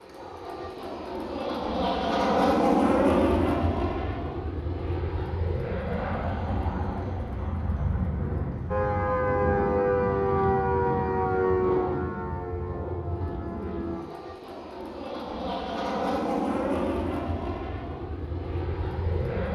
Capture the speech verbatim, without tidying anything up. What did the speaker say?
(no speech)